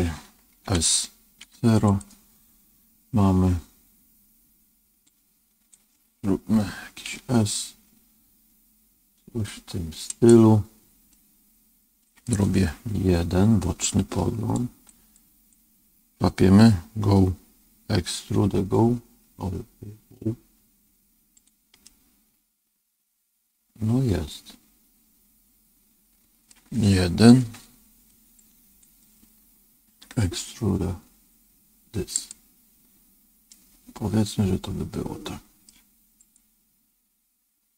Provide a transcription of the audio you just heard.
S0 mamy, róbmy jakiś S, coś w tym stylu, robię 1, boczny pogląd, łapiemy, go, extrude, go, no jest, 1, extrude this. Powiedzmy, że to by było tak.